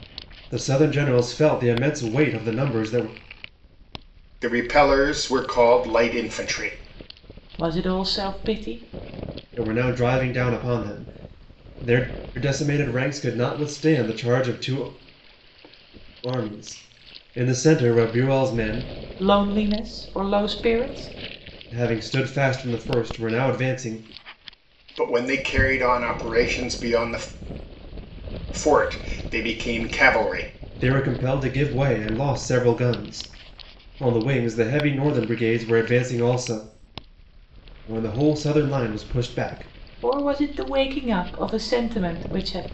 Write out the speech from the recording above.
The Southern generals felt the immense weight of the numbers that were... The repellers were called light infantry. Was it all self-pity? And were now driving down upon them. Their decimated ranks could not withstand the charge of two armies. In the center were Buell's men. Loneliness or low spirits? Having stood fast from the first, were now advancing. But when they carried on operations beyond the fort, they became cavalry. They were compelled to give way and lost several guns. On the wings, the heavy northern brigades were advancing also, when the whole southern line was pushed back. Or was it the waking up of a sentiment which had